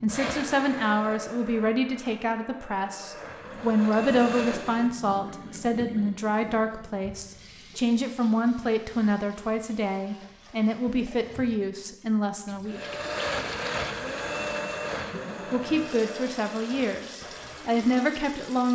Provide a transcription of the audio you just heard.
In 6 or 7 hours it will be ready to take out of the press, when rub it over with fine salt, set it in a dry, dark place, change it from one plate to another twice a day, and it will be fit for use in less than a week. Will keep good for several years. I have never kept it long